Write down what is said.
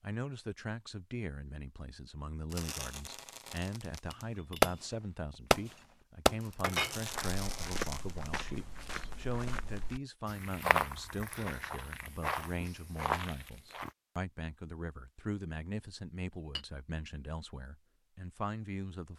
I noticed the tracks of deer in many places among the lily gardens, and at the height of about 7,000 feet, I came upon the fresh trail of a flock of wild sheep, showing that these fine mountain homes still flourish here above the range of morning rifles. Right bank of the river through the magnificent maple woods I've mentioned elsewhere, and fine views of the